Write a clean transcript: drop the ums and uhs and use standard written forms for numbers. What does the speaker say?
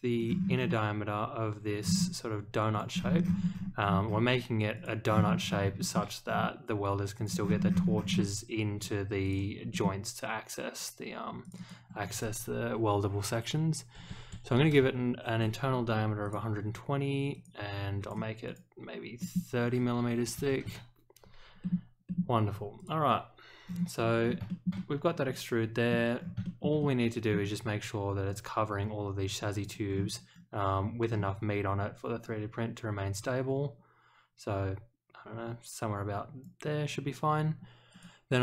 the inner diameter of this sort of donut shape. We're making it a donut shape such that the welders can still get the torches into the joints to access the weldable sections. So I'm going to give it an internal diameter of 120, and I'll make it maybe 30 millimeters thick. Wonderful. All right, so we've got that extrude there. All we need to do is just make sure that it's covering all of these chassis tubes with enough meat on it for the 3D print to remain stable. So I don't know, somewhere about there should be fine.